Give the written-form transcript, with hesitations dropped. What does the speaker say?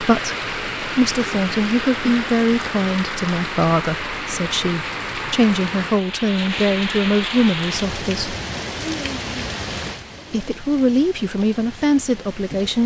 "But, Mr. Thornton, you have been very kind to my father," said she, changing her whole tone and bearing to a most womanly softness. "If it will relieve you from even a fancied obligation,